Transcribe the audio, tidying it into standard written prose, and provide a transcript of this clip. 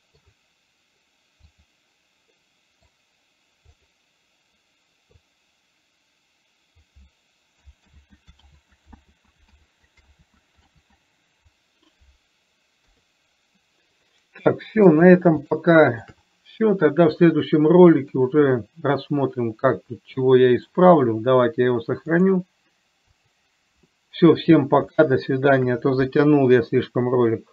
Так, все, на этом пока все. Тогда в следующем ролике уже рассмотрим, как тут чего я исправлю. Давайте я его сохраню. Все, всем пока, до свидания. А то затянул я слишком ролик.